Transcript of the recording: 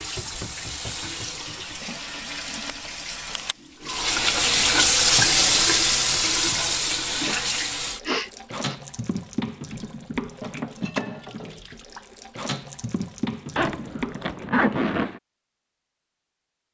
(no speech)